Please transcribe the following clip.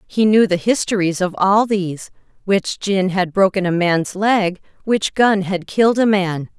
He knew the histories of all these, which gin had broken a man's leg, which gun had killed a man.